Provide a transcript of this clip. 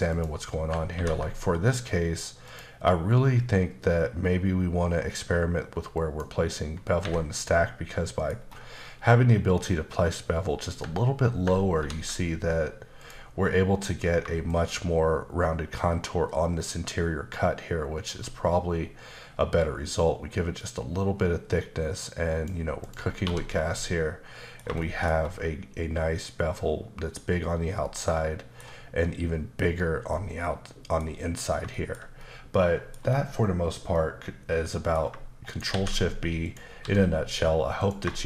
examine what's going on here. Like for this case, I really think that maybe we want to experiment with where we're placing bevel in the stack, because by having the ability to place bevel just a little bit lower, you see that we're able to get a much more rounded contour on this interior cut here, which is probably a better result. We give it just a little bit of thickness, and you know, we're cooking with gas here, and we have a nice bevel that's big on the outside and even bigger on the inside here. But that, for the most part, is about Control-Shift-B in a nutshell. I hope that